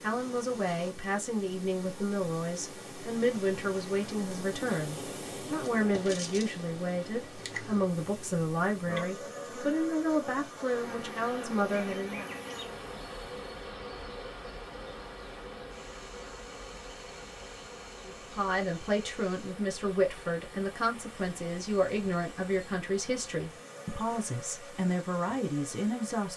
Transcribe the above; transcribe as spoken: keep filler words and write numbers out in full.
Alan was away, passing the evening with the Milroys, and Midwinter was waiting his return, not where Midwinter usually waited, among the books in the library, but in the little back room which Alan's mother had in. Hide and play truant with Mister Whitford, and the consequence is you are ignorant of your country's history. Pauses, and their variety is inexhaustible.